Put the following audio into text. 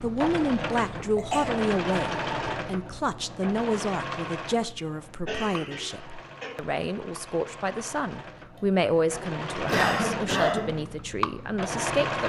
The woman in black drew haughtily away and clutched the Noah's Ark with a gesture of proprietorship. The rain or scorched by the sun, we may always come into a house or shelter beneath a tree and thus escape them.